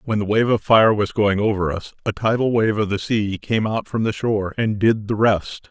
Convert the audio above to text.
When the wave of fire was going over us, a tidal wave of the sea came out from the shore and did the rest.